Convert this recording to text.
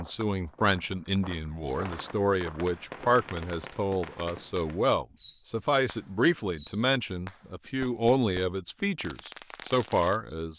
ensuing French and Indian War, the story of which Parkman has told us so well. Suffice it briefly to mention a few only of its features. So far as